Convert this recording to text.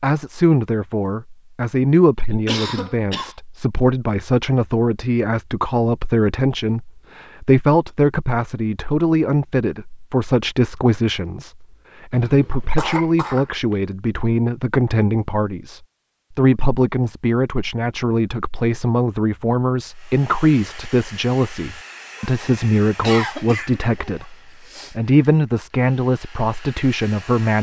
As soon, therefore, as a new opinion was advanced, supported by such an authority as to call up their attention, they felt their capacity totally unfitted for such disquisitions, and they perpetually fluctuated between the contending parties. The republican spirit which naturally took place among the reformers increased this jealousy. This miracle was detected, and even the scandalous prostitution of her